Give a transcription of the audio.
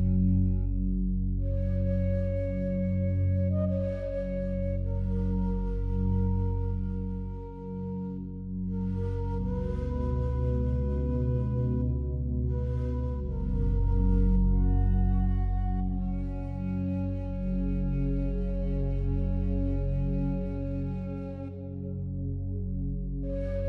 (no speech)